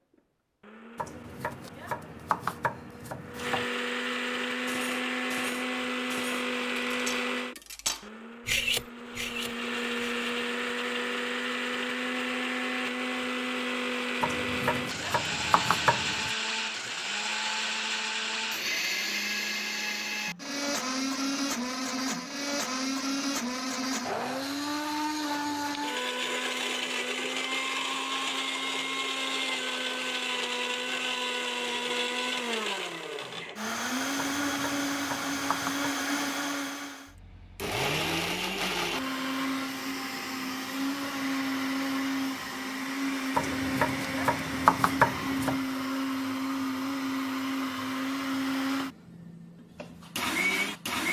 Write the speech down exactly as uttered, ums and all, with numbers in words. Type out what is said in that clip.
(no speech)